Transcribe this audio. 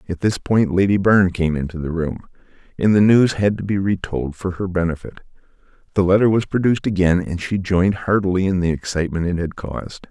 At this point, Lady Byrne came into the room, and the news had to be retold for her benefit. The letter was produced again, and she joined heartily in the excitement it had caused.